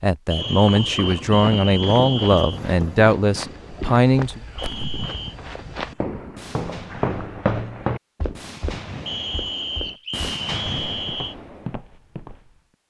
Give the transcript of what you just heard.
At that moment she was drawing on a long glove and doubtless pining to...